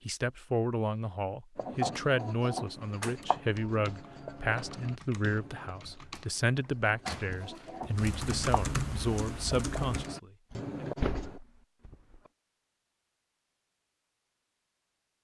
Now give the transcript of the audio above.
He stepped forward along the hall, his tread noiseless on the rich, heavy rug, passed into the rear of the house, descended the back stairs, and reached the cellar, absorbed subconsciously